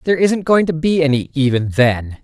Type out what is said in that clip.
there isn't going to be any even then.